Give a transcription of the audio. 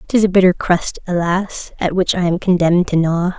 'Tis a bitter crust, alas, at which I am condemned to gnaw.